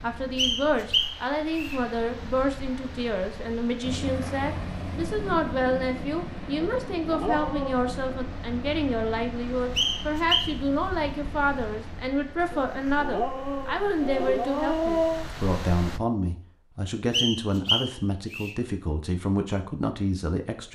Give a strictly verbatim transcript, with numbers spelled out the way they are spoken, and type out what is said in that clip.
After these words, Aladdin's mother burst into tears, and the magician said, "This is not well, nephew. You must think of helping yourself and getting your livelihood. Perhaps you do not like your father's and would prefer another. I will endeavour to help him." Brought down upon me, I should get into an arithmetical difficulty from which I could not easily extricate